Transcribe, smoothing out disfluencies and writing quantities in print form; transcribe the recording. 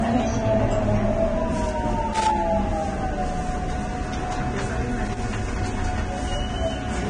(no speech)